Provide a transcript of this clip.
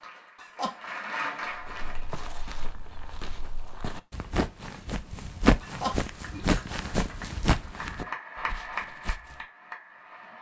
(no speech)